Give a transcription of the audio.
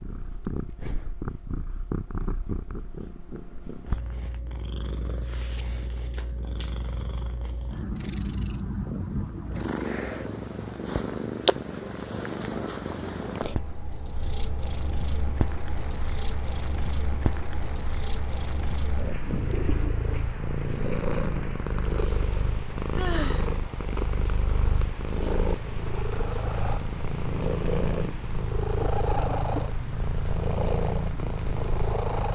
(no speech)